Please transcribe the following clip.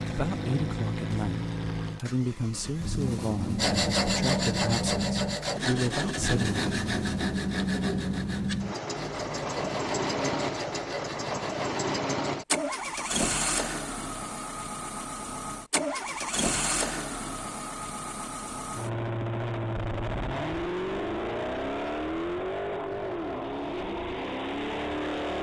About 8 o'clock at night, having become seriously alarmed by his protracted absence, we were about sitting there.